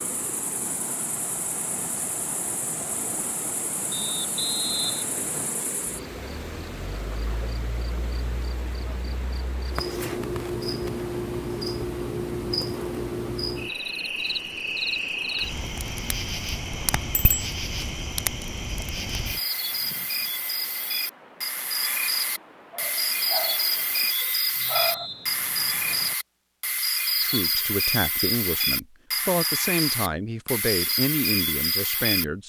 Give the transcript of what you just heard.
Troops to attack the Englishmen, while at the same time he forbade any Indians or Spaniards